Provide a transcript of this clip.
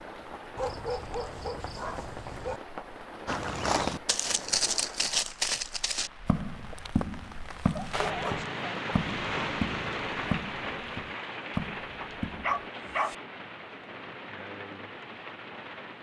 (no speech)